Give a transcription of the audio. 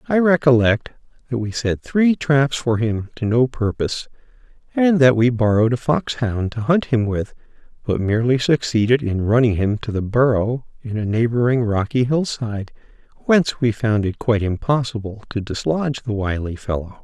I recollect that we set 3 traps for him to no purpose, and that we borrowed a foxhound to hunt him with, but merely succeeded in running him to the burrow in a neighboring rocky hillside, whence we found it quite impossible to dislodge the wily fellow.